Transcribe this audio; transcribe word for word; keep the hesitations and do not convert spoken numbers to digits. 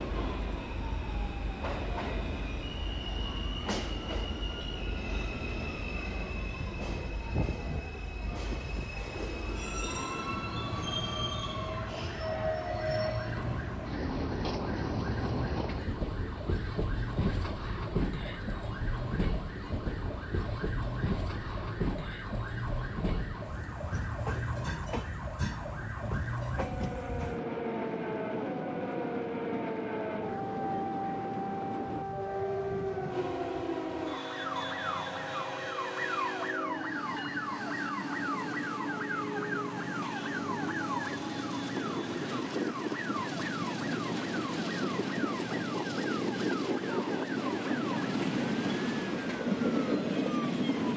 (no speech)